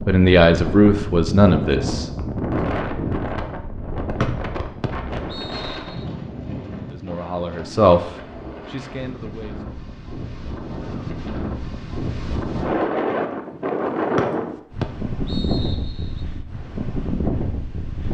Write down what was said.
But in the eyes of Ruth was none of this. As Norhala herself, she scanned the ways.